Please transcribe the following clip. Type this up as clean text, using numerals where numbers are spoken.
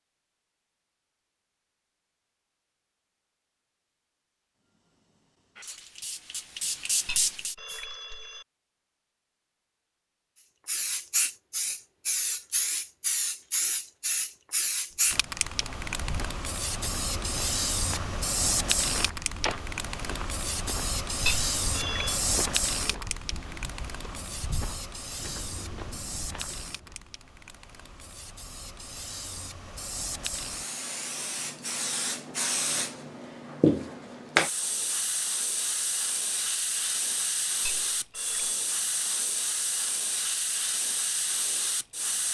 (no speech)